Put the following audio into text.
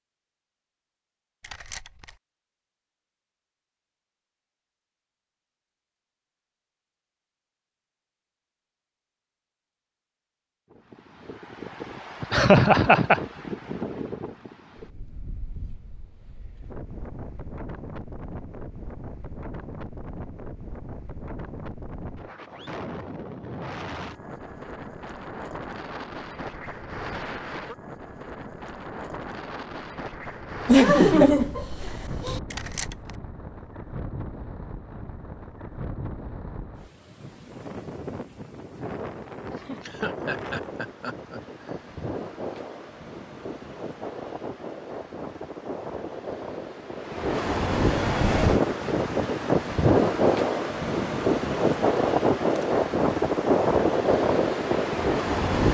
(no speech)